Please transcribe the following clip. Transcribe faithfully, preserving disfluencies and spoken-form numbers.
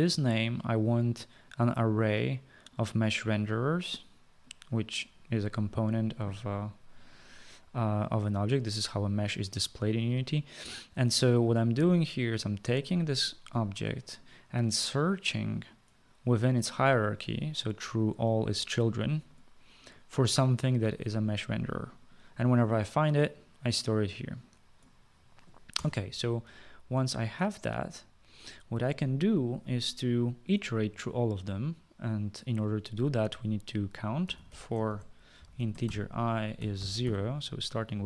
this name, I want an array of mesh renderers, which is a component of uh, uh, of an object. This is how a mesh is displayed in Unity. And so what I'm doing here is I'm taking this object and searching within its hierarchy, so through all its children, for something that is a mesh renderer. And whenever I find it, I store it here. Okay, so once I have that, what I can do is to iterate through all of them. And in order to do that, we need to count for integer I is zero. So starting with